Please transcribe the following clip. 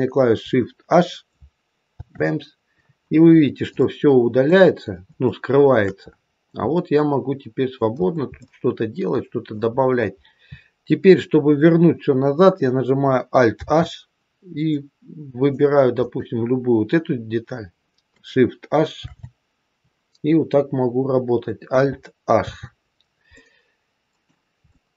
клавиш Shift-H, бэмс, и вы видите, что все удаляется, ну, скрывается. А вот я могу теперь свободно тут что-то делать, что-то добавлять. Теперь, чтобы вернуть все назад, я нажимаю Alt-H и выбираю, допустим, любую вот эту деталь. Shift-H. И вот так могу работать. Alt-H.